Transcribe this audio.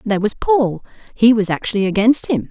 There was Paul. He was actually against him.